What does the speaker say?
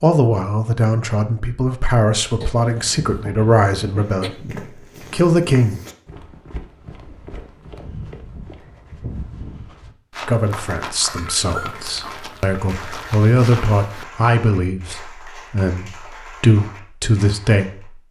All the while, the downtrodden people of Paris were plotting secretly to rise in rebellion. Kill the king. Govern France themselves. All the other part I believe, and do to this day.